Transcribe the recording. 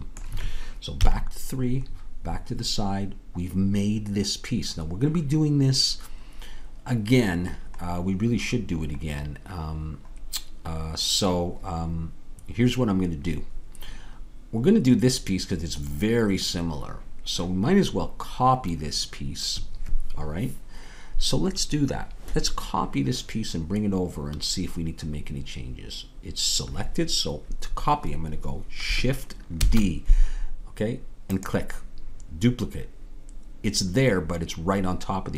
So back to 3, back to the side. We've made this piece. Now we're going to be doing this again. We really should do it again. Here's what I'm going to do. We're going to do this piece because it's very similar. So we might as well copy this piece. All right. So let's do that. Let's copy this piece and bring it over and see if we need to make any changes. It's selected, so to copy, I'm going to go Shift D, okay, and click, duplicate. It's there, but it's right on top of the